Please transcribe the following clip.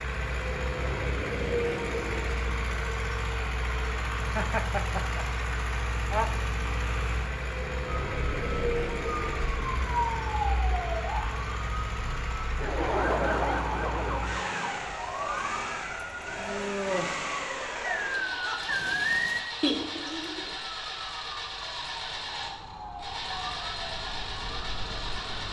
(no speech)